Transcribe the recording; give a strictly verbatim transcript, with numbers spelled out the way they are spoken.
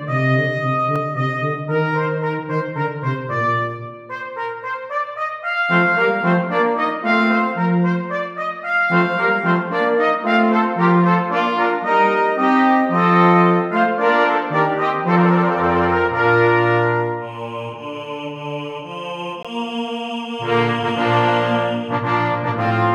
(no speech)